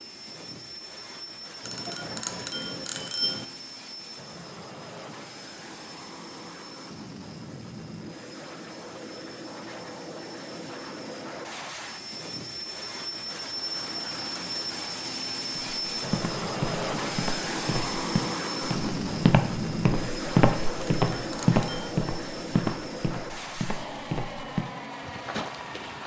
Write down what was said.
(no speech)